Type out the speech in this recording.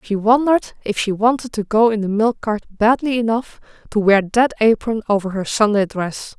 She wondered if she wanted to go in the milk cart badly enough to wear that apron over her Sunday dress.